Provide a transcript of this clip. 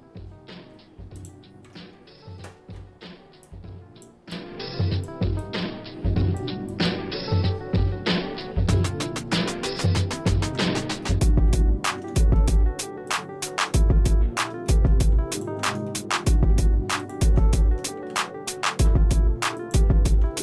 (no speech)